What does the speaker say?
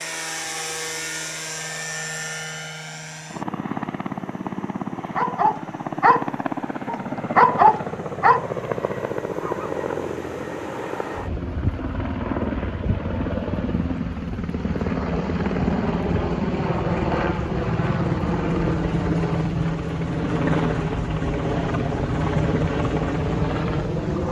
(no speech)